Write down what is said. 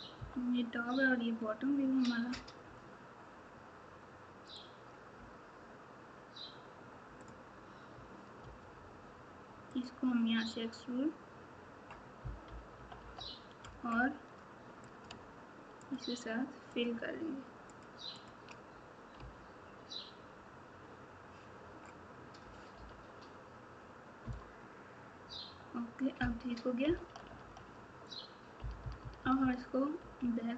ये टॉप है और ये बॉटम भी है हमारा। इसको हम यहाँ से एक्सट्रूड और इसके साथ फिल कर लेंगे। ओके, अब ठीक हो गया। अब हम इसको बैक